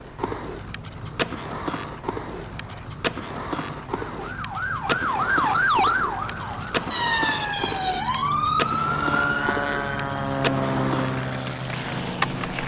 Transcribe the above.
(no speech)